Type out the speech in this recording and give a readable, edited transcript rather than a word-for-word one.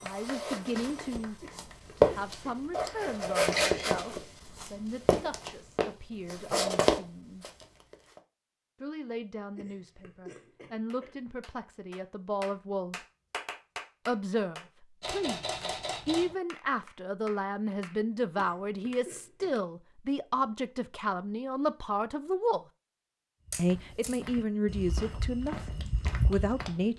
I was beginning to have some returns on myself when the Duchess appeared on the scene. Julie laid down the newspaper and looked in perplexity at the ball of wool. Observe, please. Even after the lamb has been devoured, he is still the object of calumny on the part of the wolf. It may even reduce it to nothing. Without nature,